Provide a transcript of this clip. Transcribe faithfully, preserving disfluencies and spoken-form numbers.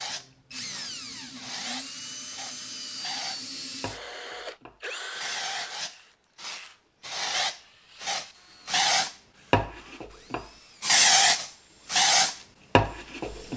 (no speech)